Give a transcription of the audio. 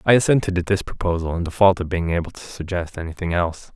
I assented to this proposal in default of being able to suggest anything else.